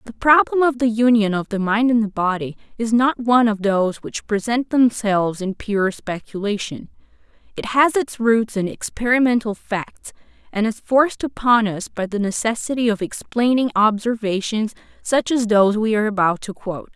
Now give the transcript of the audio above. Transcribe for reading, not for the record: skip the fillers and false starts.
The problem of the union of the mind and the body is not one of those which present themselves in pure speculation. It has its roots in experimental facts, and is forced upon us by the necessity of explaining observations such as those we are about to quote.